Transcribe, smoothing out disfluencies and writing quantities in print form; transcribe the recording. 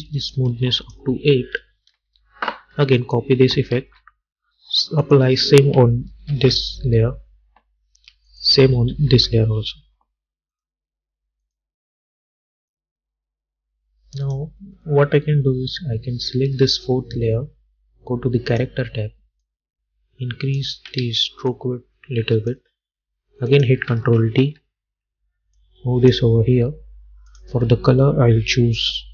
smoothness up to 8. Again copy this effect, apply same on this layer, same on this layer also. Now what I can do is I can select this fourth layer, go to the character tab, increase the stroke width little bit, again hit Ctrl D, move this over here. For the color I will choose